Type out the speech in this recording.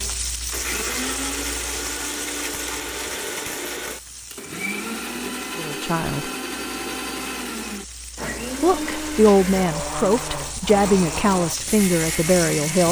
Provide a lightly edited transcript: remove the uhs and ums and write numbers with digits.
Little child. Look, the old man croaked, jabbing a calloused finger at the burial hill.